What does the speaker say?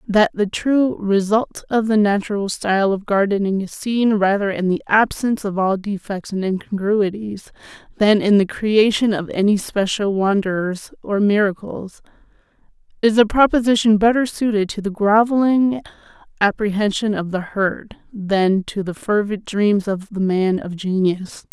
that the true result of the natural style of gardening is seen rather in the absence of all defects and incongruities than in the creation of any special wonders or miracles, is a proposition better suited to the groveling apprehension of the herd than to the fervid dreams of the man of genius.